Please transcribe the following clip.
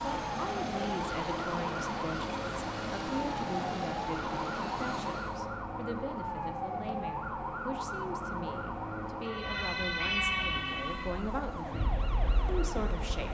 But always editorial suggestions appear to be collected by professionals for the benefit of the layman, which seems to me to be a rather one sided way of going about the thing. Some sort of shape